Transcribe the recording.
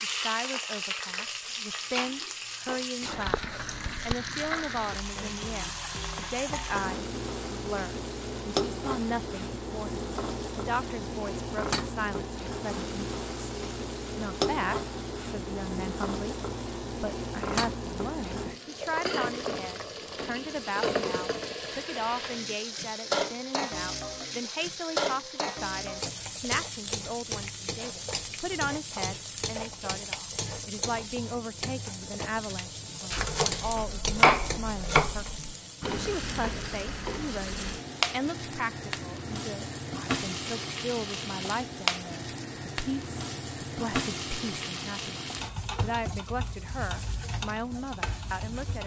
The sky was overcast, with thin, hurrying clouds, and the feeling of autumn was in the air. But David's eyes were blurred, and he saw nothing before him. The doctor's voice broke the silence with sudden impulse. "Not bad," said the young man humbly, "but I have been learning." He tried it on his head, turned it about and about, took it off and gazed at it within and without, then hastily tossed it aside and, snatching his old one from David, put it on his head, and they started off. "It is like being overtaken with an avalanche," he thought, "and all is most smiling and perfect." She was pleasant-faced and rosy, and looked practical and good. "I've been so filled with my life down there, the peace, the blessed peace and happiness, that I have neglected her, my own mother," and looked at